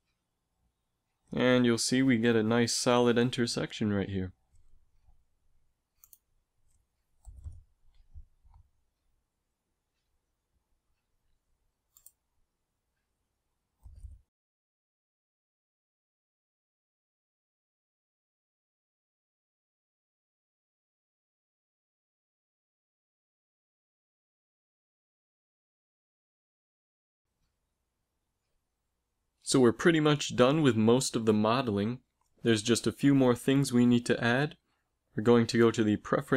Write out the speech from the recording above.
And you'll see we get a nice solid intersection right here. So we're pretty much done with most of the modeling. There's just a few more things we need to add. We're going to go to the Preference